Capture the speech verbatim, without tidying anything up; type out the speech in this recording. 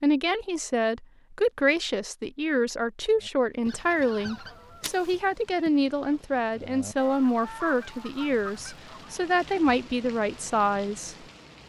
And again he said, "Good gracious, the ears are too short entirely." So he had to get a needle and thread and sew on more fur to the ears so that they might be the right size.